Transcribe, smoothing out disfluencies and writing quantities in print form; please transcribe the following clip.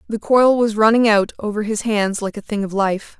The coil was running out over his hands like a thing of life.